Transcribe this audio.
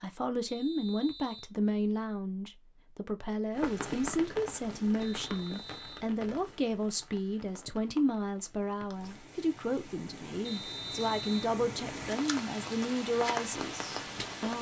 I followed him and went back to the main lounge. The propeller was instantly set in motion, and the lock gave our speed as 20 miles per hour. Could you quote them to me, so I can double-check them as the need arises?